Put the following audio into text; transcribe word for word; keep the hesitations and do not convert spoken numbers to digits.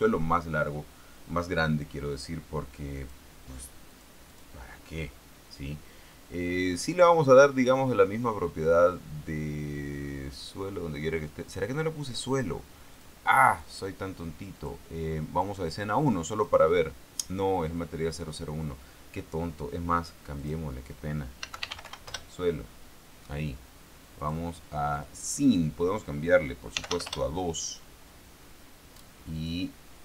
suelo más largo, más grande quiero decir, porque pues, ¿para qué? ¿Sí? Eh, sí le vamos a dar, digamos, la misma propiedad de suelo donde quiera que esté. ¿Será que no le puse suelo? Ah, soy tan tontito. Eh, vamos a escena uno, solo para ver. No, es material cero cero uno. Qué tonto. Es más, cambiémosle, qué pena. Suelo. Ahí. Vamos a sin. Podemos cambiarle, por supuesto, a dos. Y